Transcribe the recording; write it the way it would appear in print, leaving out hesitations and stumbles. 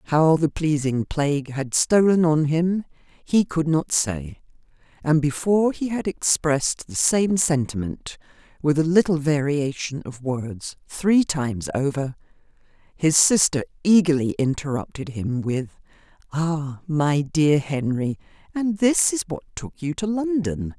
How the pleasing plague had stolen on him, he could not say, and before he had expressed the same sentiment, with a little variation of words 3 times over, his sister eagerly interrupted him with, "Ah, my dear Henry, and this is what took you to London.